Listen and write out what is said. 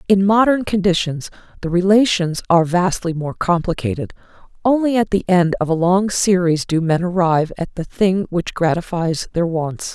In modern conditions, the relations are vastly more complicated. Only at the end of a long series do men arrive at the thing which gratifies their wants.